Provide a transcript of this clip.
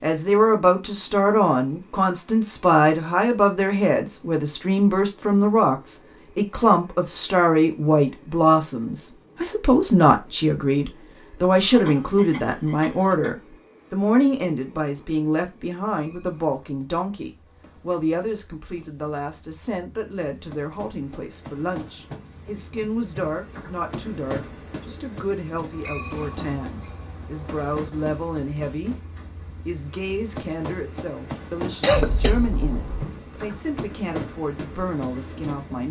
As they were about to start on, Constance spied, high above their heads, where the stream burst from the rocks, a clump of starry white blossoms. "I suppose not," she agreed, though I should have included that in my order. The morning ended by his being left behind with a balking donkey, while the others completed the last ascent that led to their halting place for lunch. His skin was dark, not too dark, just a good healthy outdoor tan. His brows level and heavy, his gaze candor itself, delicious with German in it. I simply can't afford to burn all the skin off my